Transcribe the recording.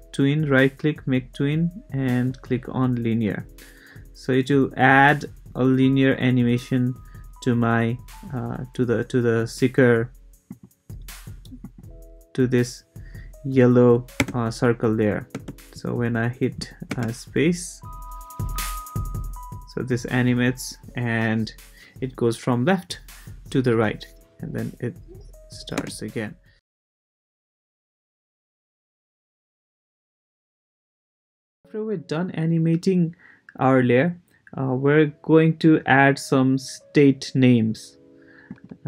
twin, right click, make twin, and click on linear. So it will add a linear animation to my to the seeker, to this yellow circle there. So when I hit space, so this animates and it goes from left to the right, and then it starts again. After we're done animating our layer, we're going to add some state names.